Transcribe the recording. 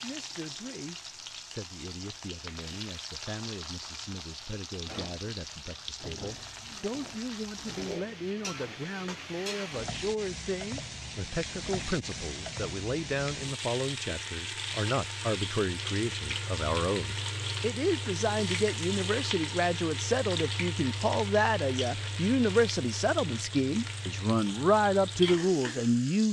Mr. Brief, said the idiot the other morning as the family of Mrs. Smithers Pettigrew gathered at the breakfast table, don't you want to be let in on the ground floor of a sure thing? The technical principles that we lay down in the following chapters are not arbitrary creations of our own. It is designed to get university graduates settled, if you can call that a university settlement scheme. It's run right up to the rules, and you